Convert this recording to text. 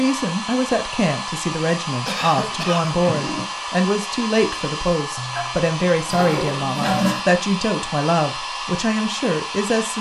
reason, I was at camp to see the regiment off to go on board, and was too late for the post. But am very sorry, dear mamma, that you dote my love, which I am sure is as